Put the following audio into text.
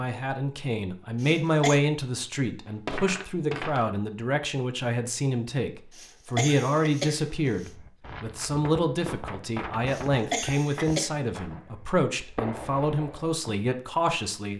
my hat and cane, I made my way into the street and pushed through the crowd in the direction which I had seen him take, for he had already disappeared. With some little difficulty, I at length came within sight of him, approached, and followed him closely, yet cautiously,